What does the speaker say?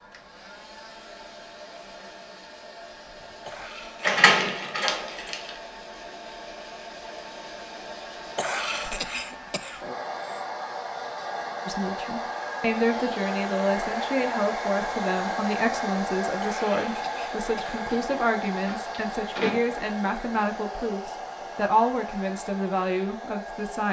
There's nature. Neither the journey the licentiate held forth to them on the excellences of the sword, with such conclusive arguments, and such figures and mathematical proofs, that all were convinced of the value of the science